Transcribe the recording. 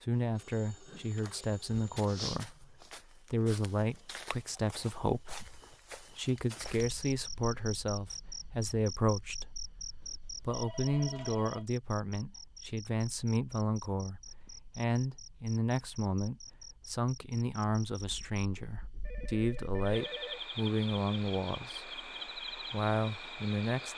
Soon after, she heard steps in the corridor. There was the light, quick steps of hope. She could scarcely support herself as they approached. But opening the door of the apartment, she advanced to meet Valancourt, and, in the next moment, sunk in the arms of a stranger. Perceived a light moving along the walls, while in the next